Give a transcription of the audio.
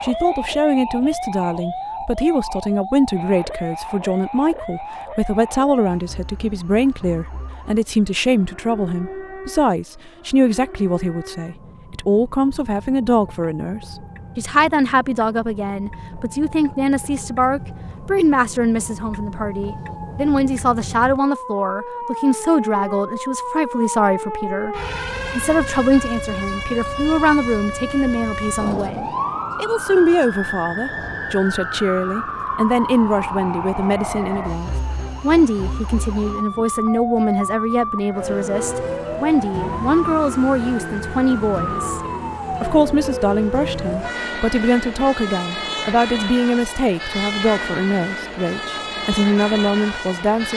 She thought of showing it to Mr. Darling, but he was totting up winter greatcoats for John and Michael, with a wet towel around his head to keep his brain clear, and it seemed a shame to trouble him. Besides, she knew exactly what he would say. It all comes of having a dog for a nurse. She tied the unhappy dog up again, but do you think Nana ceased to bark? Bring Master and Mrs. home from the party. Then Wendy saw the shadow on the floor, looking so draggled, and she was frightfully sorry for Peter. Instead of troubling to answer him, Peter flew around the room, taking the mantelpiece on the way. "It'll soon be over, Father," John said cheerily, and then in rushed Wendy with the medicine in a glass. "Wendy," he continued in a voice that no woman has ever yet been able to resist, "Wendy, one girl is more use than 20 boys." Of course Mrs. Darling brushed him, but he began to talk again, about it being a mistake to have a dog for a nurse, rage, and in another moment was dancing